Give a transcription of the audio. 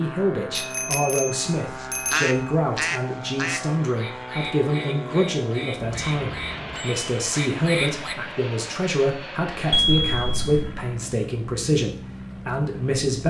Hilditch, R.O. Smith, J. Grout and G. Stendring had given ungrudgingly of their time. Mr. C. Herbert, acting as treasurer, had kept the accounts with painstaking precision, and Mrs.